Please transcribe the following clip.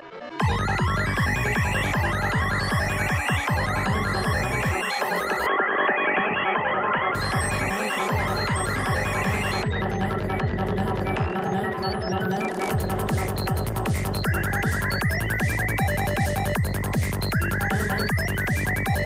(no speech)